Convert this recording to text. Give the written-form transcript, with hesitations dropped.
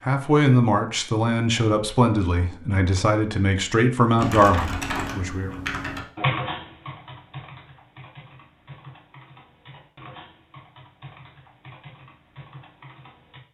Halfway in the march, the land showed up splendidly, and I decided to make straight for Mount Garland, which we are.